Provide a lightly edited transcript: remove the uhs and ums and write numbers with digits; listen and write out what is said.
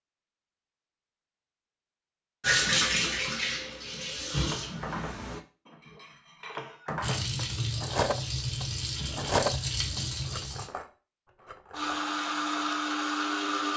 (no speech)